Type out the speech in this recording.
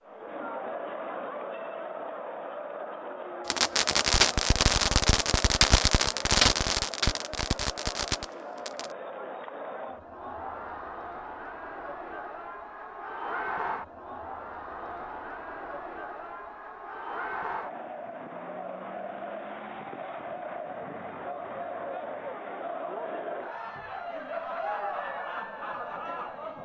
(no speech)